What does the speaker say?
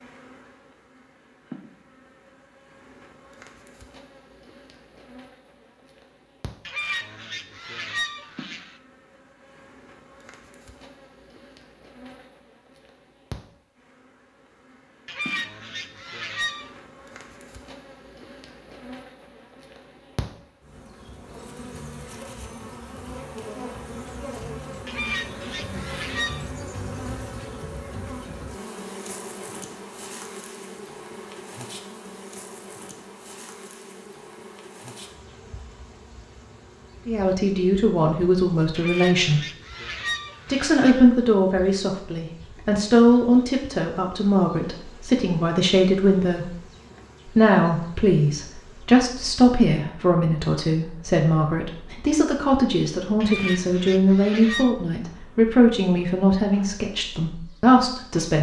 Reality due to one who was almost a relation. Dixon opened the door very softly and stole on tiptoe up to Margaret, sitting by the shaded window. "Now, please, just stop here for a minute or two," said Margaret. "These are the cottages that haunted me so during the rainy fortnight, reproaching me for not having sketched them. I asked to spend